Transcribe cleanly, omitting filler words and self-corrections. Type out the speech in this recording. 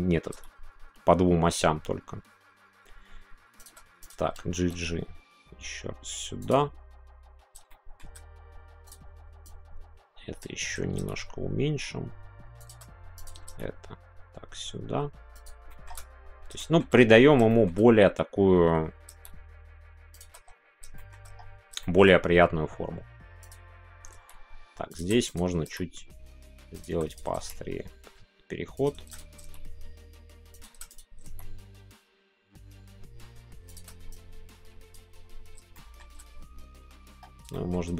метод. По двум осям только. Так, GG. Еще раз сюда. Это еще немножко уменьшим. Это так сюда. То есть, ну, придаем ему более такую... более приятную форму. Так, здесь можно чуть сделать поострее. Переход. Ну, может